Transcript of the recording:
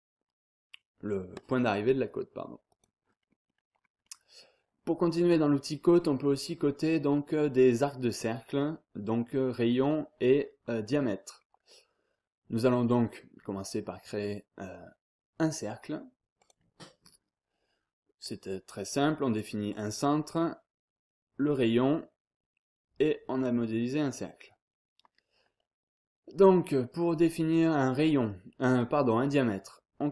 le point d'arrivée de la côte, pardon. Pour continuer dans l'outil côte, on peut aussi coter donc des arcs de cercle, donc rayons et diamètre. Nous allons donc commencer par créer un cercle. C'est très simple, on définit un centre, le rayon et on a modélisé un cercle. Donc pour définir un diamètre, on